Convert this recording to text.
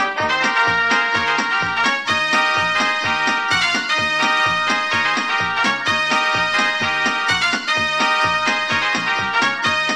(no speech)